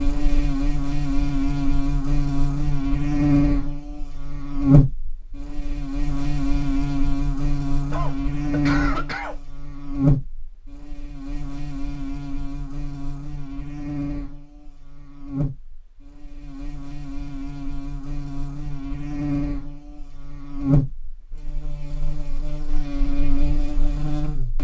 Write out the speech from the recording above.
(no speech)